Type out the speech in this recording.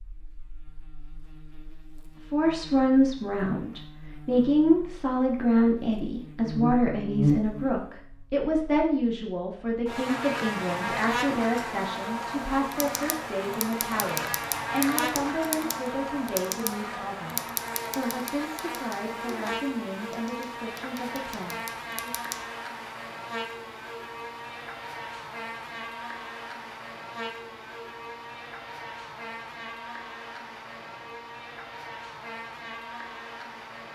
Force runs round, making solid ground eddy as water eddies in a brook. It was then usual for the kings of England, after their accession, to pass their first days in the Tower, and Northumberland further conveyed the new sovereign. There has since described the Latin names and the descriptions of the plant.